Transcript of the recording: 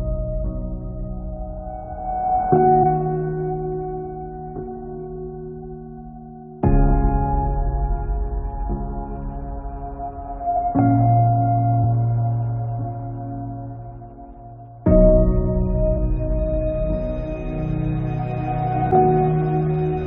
(no speech)